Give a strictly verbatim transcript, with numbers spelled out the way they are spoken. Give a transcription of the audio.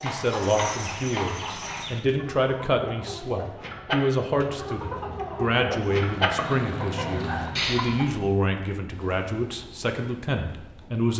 He said a lot in few words, and didn't try to cut me slack. He was a hard student. Graduated in the spring of this year with the usual rank given to graduates, second lieutenant, and was